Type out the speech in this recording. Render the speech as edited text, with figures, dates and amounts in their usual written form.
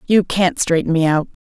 You can't straighten me out.